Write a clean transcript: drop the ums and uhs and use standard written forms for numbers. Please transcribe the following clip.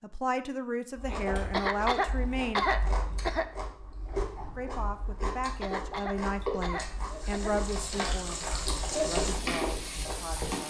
Apply to the roots of the hair and allow it to remain. Scrape off with the back edge of a knife blade and rub with sweet oil.